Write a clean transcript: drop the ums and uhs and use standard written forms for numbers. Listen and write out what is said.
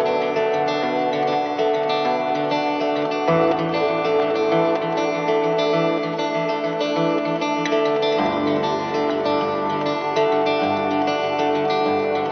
(no speech)